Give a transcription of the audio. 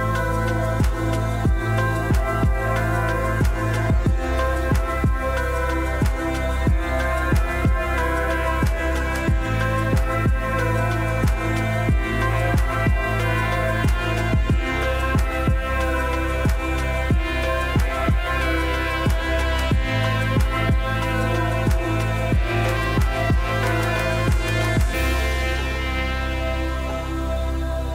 (no speech)